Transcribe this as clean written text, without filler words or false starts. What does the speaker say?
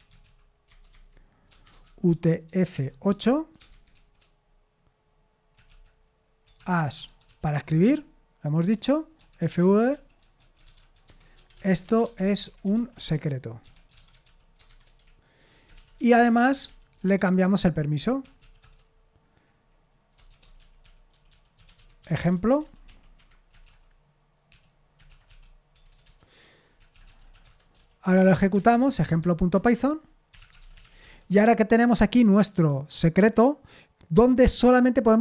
UTF-8, hash para escribir, hemos dicho, FV, esto es un secreto. Y además le cambiamos el permiso. Ejemplo. Ahora lo ejecutamos, ejemplo.python. Y ahora que tenemos aquí nuestro secreto, donde solamente podemos